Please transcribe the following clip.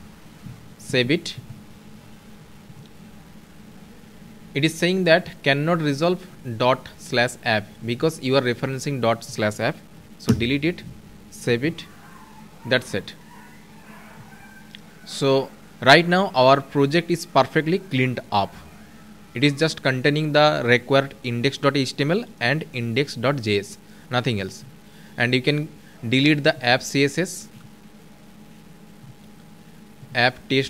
save it. It is saying that cannot resolve ./app because you are referencing ./app. So delete it, save it. That's it. So right now our project is perfectly cleaned up. It is just containing the required index.html and index.js, nothing else. And you can delete the app CSS, app test